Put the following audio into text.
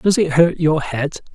Does it hurt your head?